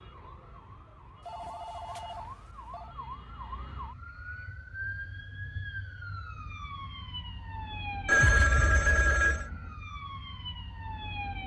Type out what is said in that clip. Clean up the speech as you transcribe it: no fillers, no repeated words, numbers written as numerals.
(no speech)